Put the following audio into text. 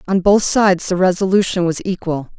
On both sides the resolution was equal.